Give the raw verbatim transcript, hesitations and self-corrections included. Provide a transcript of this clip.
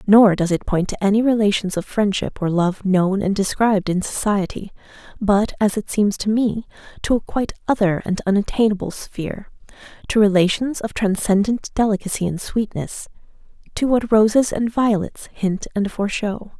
nor does it point to any relations of friendship or love known and described in society, but, as it seems to me, to a quite other and unattainable sphere, to relations of transcendent delicacy and sweetness, to what roses and violets hint and foreshow.